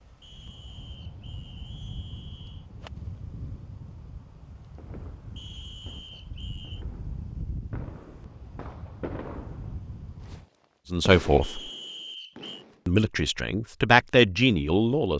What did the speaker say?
And so forth. Military strength to back their genial lawlessness.